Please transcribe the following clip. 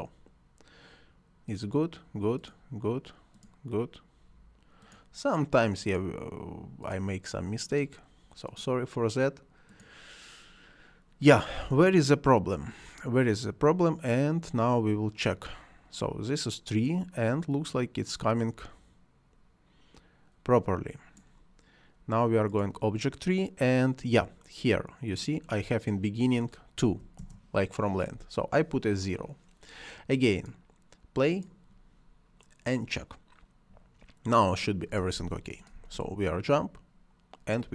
It's good. Sometimes, yeah, I make some mistake, so sorry for that. Yeah, where is the problem? And now we will check. So this is 3 and looks like it's coming properly. Now we are going object 3, and yeah, here you see I have in beginning 2, like from length. So I put a 0. Again, play and check. Now should be everything okay. So we are jump and